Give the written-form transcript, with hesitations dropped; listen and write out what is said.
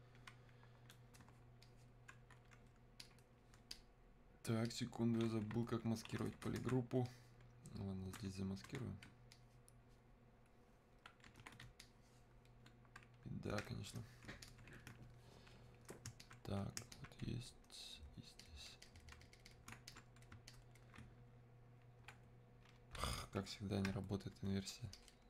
Так, секунду, я забыл, как маскировать полигруппу. Ладно, здесь замаскирую. Да, конечно. Так, вот есть и здесь. Как всегда, не работает инверсия.